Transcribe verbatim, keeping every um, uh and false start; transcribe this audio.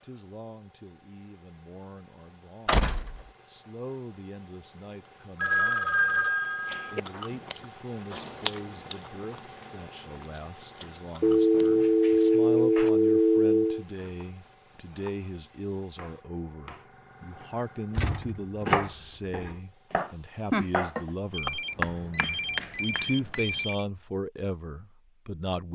'Tis long till eve and morn are gone, slow the endless night comes on, and late to fullness grows the birth that shall last as long as earth. Smile upon your friend to-day, to-day his ills are over. You hearken to the lover's say, and happy is the lover. Own, we two face on for ever, but not